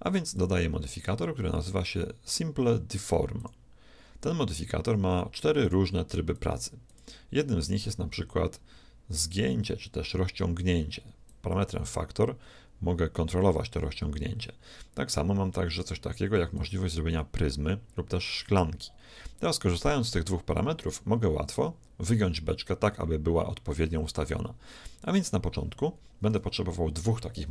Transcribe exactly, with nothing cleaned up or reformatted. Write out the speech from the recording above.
a więc dodaję modyfikator, który nazywa się Simple Deform. Ten modyfikator ma cztery różne tryby pracy. Jednym z nich jest na przykład zgięcie, czy też rozciągnięcie. Parametrem factor mogę kontrolować to rozciągnięcie. Tak samo mam także coś takiego jak możliwość zrobienia pryzmy lub też szklanki. Teraz korzystając z tych dwóch parametrów mogę łatwo wygiąć beczkę tak, aby była odpowiednio ustawiona. A więc na początku będę potrzebował dwóch takich